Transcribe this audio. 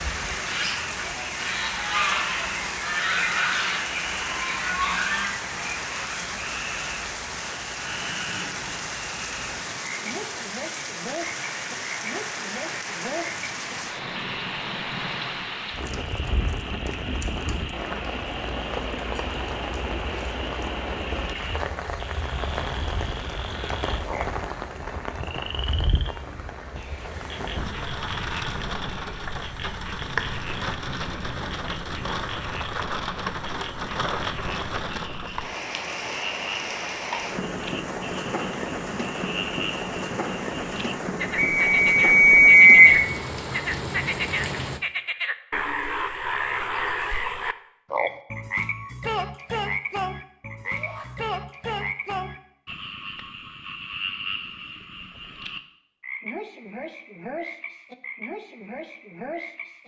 Verse.